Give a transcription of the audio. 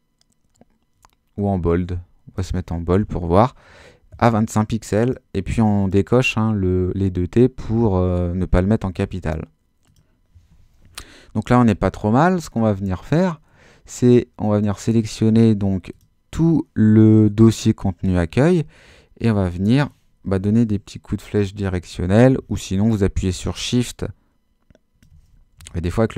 ou en bold. On va se mettre en bold pour voir. À 25 pixels. Et puis on décoche hein, les 2T pour ne pas le mettre en capital. Donc là on n'est pas trop mal. Ce qu'on va venir faire, c'est on va venir sélectionner donc tout le dossier contenu accueil. Et on va venir donner des petits coups de flèche directionnels. Ou sinon vous appuyez sur Shift. Et des fois avec